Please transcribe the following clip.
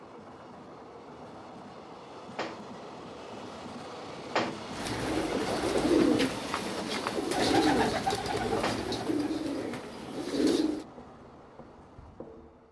(no speech)